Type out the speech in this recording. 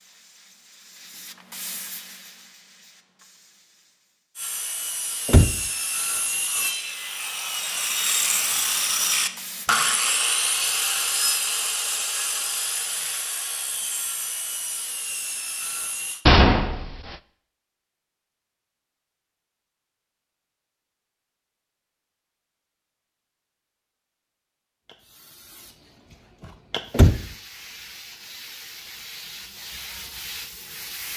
(no speech)